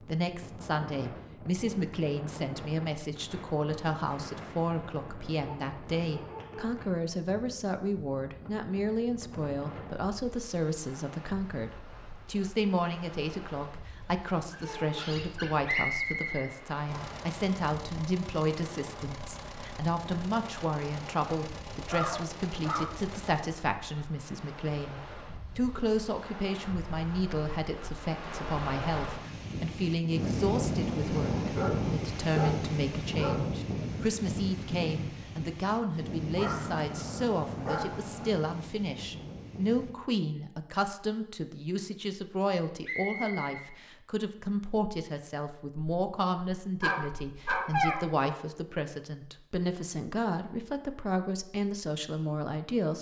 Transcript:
The next Sunday, Mrs. McLean sent me a message to call at her house at 4:00 p.m. that day. Conquerors have ever sought reward, not merely in spoil, but also the services of the conquered. Tuesday morning at 8:00, I crossed the threshold of the White House for the first time. I sent out and employed assistants, and after much worry and trouble, the dress was completed to the satisfaction of Mrs. McLean. Too close occupation with my needle had its effects upon my health, and feeling exhausted with work, I determined to make a change. Christmas Eve came, and the gown had been laid aside so often that it was still unfinished. No queen, accustomed to the usages of royalty all her life, could have comported herself with more calmness and dignity than did the wife of the president. Beneficent God reflect the progress and the social and moral ideals